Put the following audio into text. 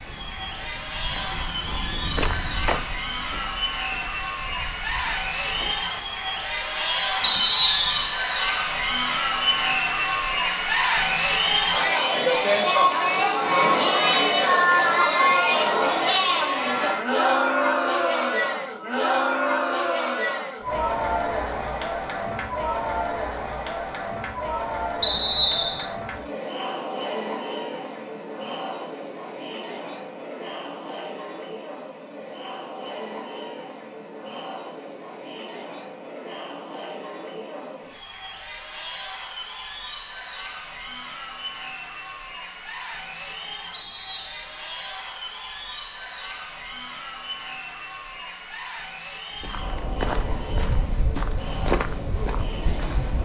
(no speech)